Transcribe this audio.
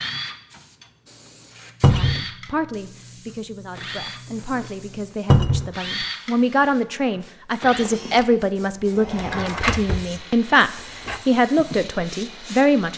Partly because she was out of breath, and partly because they had reached the buggy. When we got on the train, I felt as if everybody must be looking at me and pitying me. In fact, he had looked at 20, very much